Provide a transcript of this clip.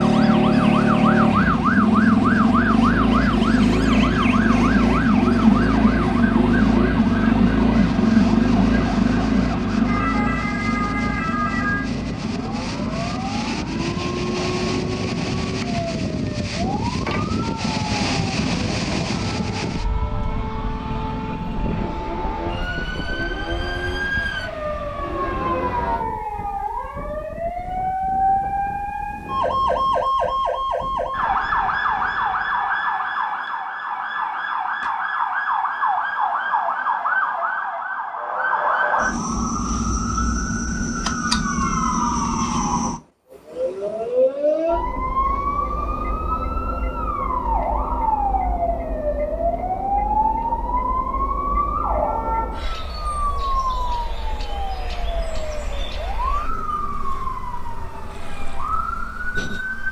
(no speech)